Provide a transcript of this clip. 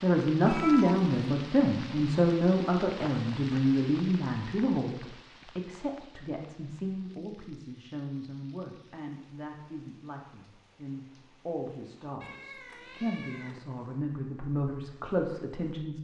There is nothing down there but them, and so no other errand to bring the leading man to the hall, except to get some scenes or pieces shown some work, and that isn't likely in all his stars. Kennedy, I saw, remembered the promoter's close attentions